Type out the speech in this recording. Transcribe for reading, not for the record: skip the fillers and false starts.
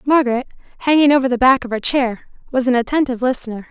Margaret, hanging over the back of her chair, was an attentive listener.